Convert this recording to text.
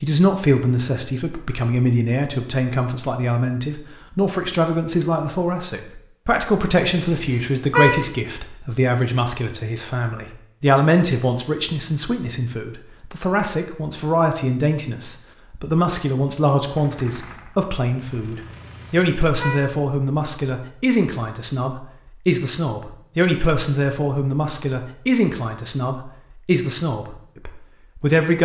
He does not feel the necessity for becoming a millionaire to obtain comforts like the Alimentive, nor for extravagances like the Thoracic. Practical protection for the future is the greatest gift of the average muscular to his family. The Alimentive wants richness and sweetness in food. The Thoracic wants variety and daintiness, but the muscular wants large quantities of plain food. The only person, therefore, whom the muscular is inclined to snub is the snob. The only person, therefore, whom the muscular is inclined to snub is the snob. With every